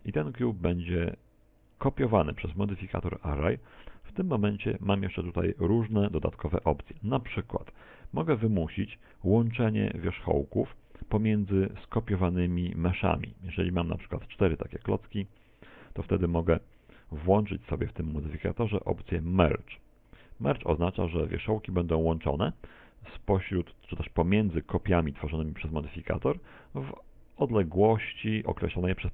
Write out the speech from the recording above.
i ten cube będzie kopiowany przez modyfikator array. W tym momencie mam jeszcze tutaj różne dodatkowe opcje. Na przykład mogę wymusić łączenie wierzchołków pomiędzy skopiowanymi meshami. Jeżeli mam na przykład 4 takie klocki, to wtedy mogę włączyć sobie w tym modyfikatorze opcję merge. Merge oznacza, że wierzchołki będą łączone spośród, czy też pomiędzy kopiami tworzonymi przez modyfikator w odległości określonej przez